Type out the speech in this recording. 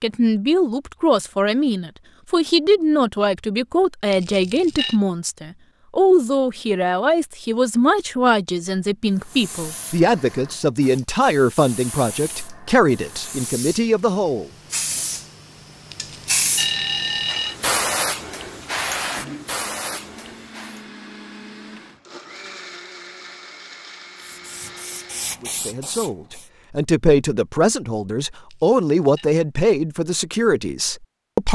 Captain Bill looked cross for a minute, for he did not like to be called a gigantic monster, although he realized he was much larger than the pink people. The advocates of the entire funding project carried it in Committee of the Whole. Which they had sold, and to pay to the present holders only what they had paid for the securities.